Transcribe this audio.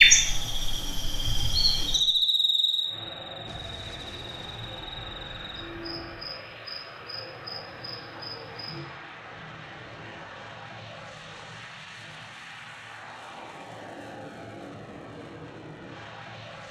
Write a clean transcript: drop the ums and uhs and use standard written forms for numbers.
(no speech)